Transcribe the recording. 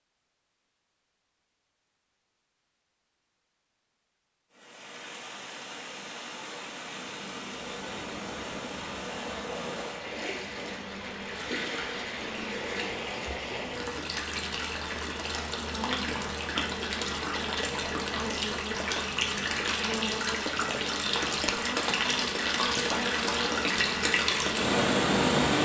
(no speech)